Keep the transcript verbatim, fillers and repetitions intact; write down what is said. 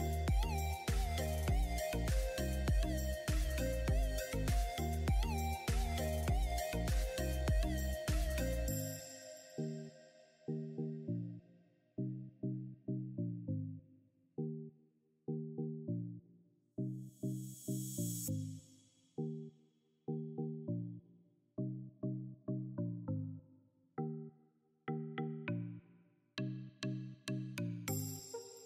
(no speech)